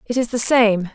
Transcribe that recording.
It is the same.